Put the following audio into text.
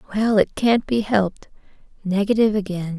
Well, it can't be helped. Negative again.